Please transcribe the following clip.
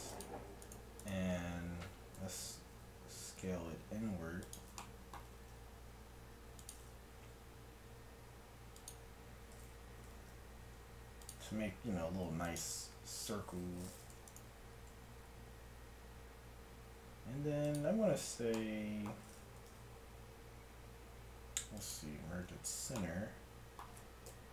and let's scale it inward. To make, you know, a little nice circle. And then I want to say, let's see, merge at center.